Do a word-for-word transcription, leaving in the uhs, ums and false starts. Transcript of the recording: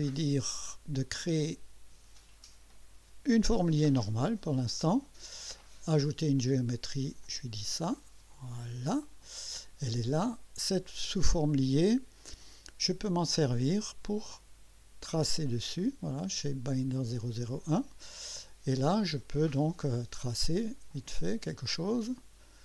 dire de créer une formulier normale pour l'instant, ajouter une géométrie, je lui dis ça, voilà, elle est là. Cette sous-formulier, je peux m'en servir pour tracer dessus, voilà, chez Binder zéro zéro un, et là je peux donc tracer vite fait quelque chose.